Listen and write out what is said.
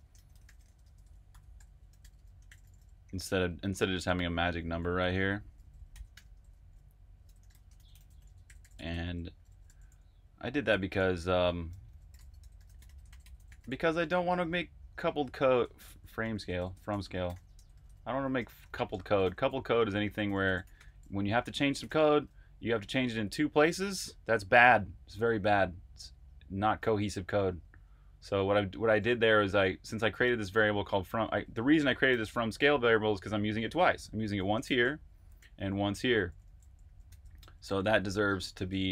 Instead of just having a magic number right here. And I did that because I don't want to make coupled code from scale. I don't want to make coupled code. Coupled code is anything where when you have to change some code, you have to change it in 2 places. That's bad. It's very bad. It's not cohesive code. So what I did there is since I created this variable called the reason I created this from scale variable is because I'm using it twice. I'm using it once here and once here. So that deserves to be